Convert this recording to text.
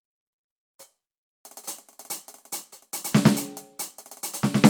(no speech)